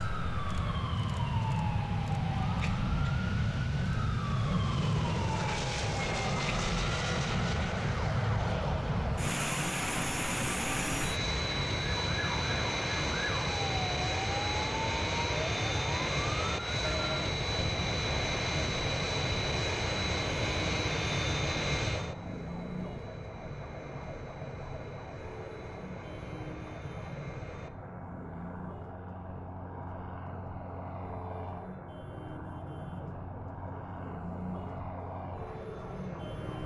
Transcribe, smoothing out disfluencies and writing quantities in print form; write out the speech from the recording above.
(no speech)